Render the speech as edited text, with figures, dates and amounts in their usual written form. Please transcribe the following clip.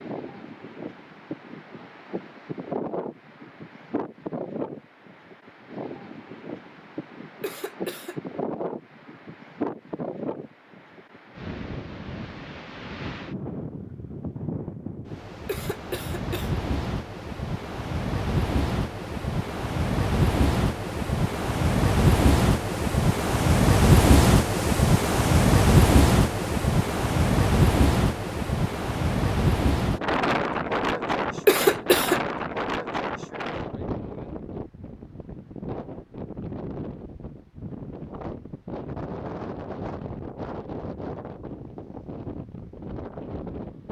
(no speech)